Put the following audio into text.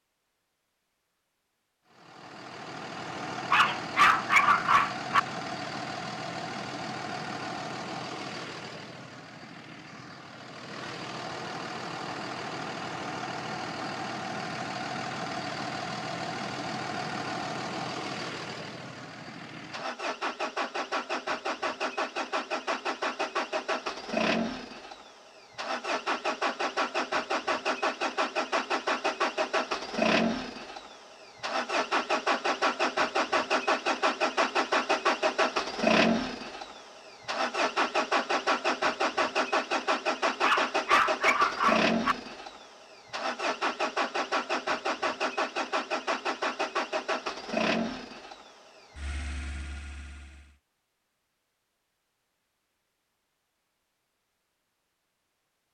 (no speech)